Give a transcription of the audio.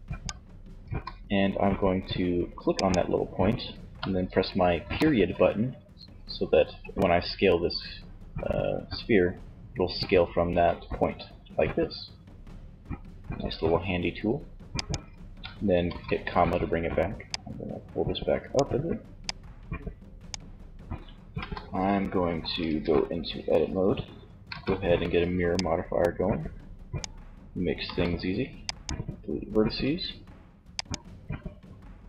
And I'm going to click on that little point and then press my period button so that when I scale this sphere, it'll scale from that point like this. Nice little handy tool. And then hit comma to bring it back. I'm going to pull this back up a bit. I'm going to go into edit mode. Go ahead and get a mirror modifier going. Makes things easy. Delete vertices.